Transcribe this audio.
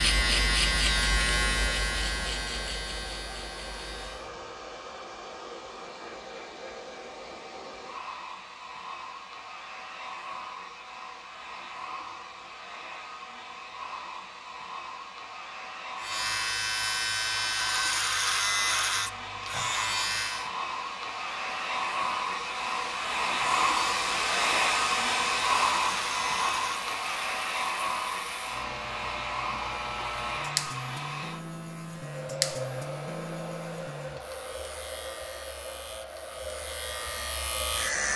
(no speech)